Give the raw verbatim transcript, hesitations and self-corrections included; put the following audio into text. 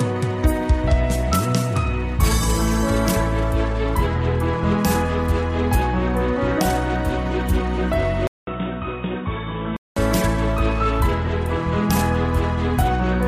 (no speech)